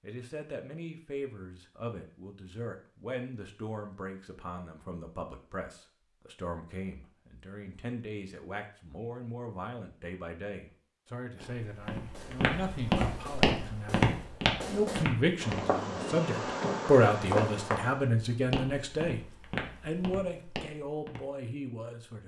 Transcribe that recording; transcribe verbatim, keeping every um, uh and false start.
It is said that many favors of it will desert when the storm breaks upon them from the public press. The storm came, and during ten days it waxed more and more violent day by day. Sorry to say that I know nothing about politics and have no convictions on the subject. Poured out the oldest inhabitants again the next day. And what a gay old boy he was for